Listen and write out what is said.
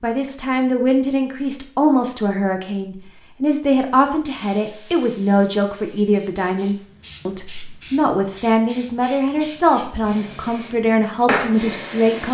By this time the wind had increased almost to a hurricane, and as they had often to head it, it was no joke for either of the Diamonds, notwithstanding his mother had herself put on his comforter and helped him with his greatcoat.